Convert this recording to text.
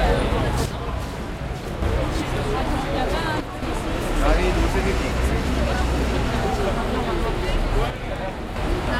(no speech)